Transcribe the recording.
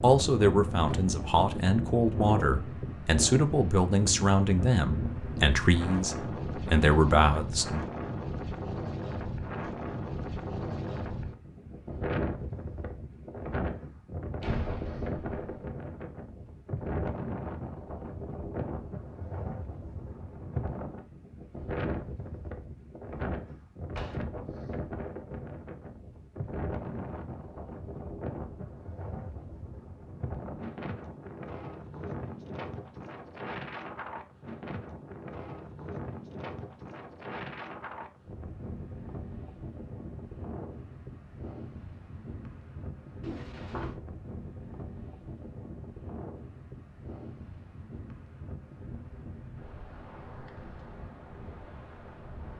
Also, there were fountains of hot and cold water, and suitable buildings surrounding them, and trees, and there were baths.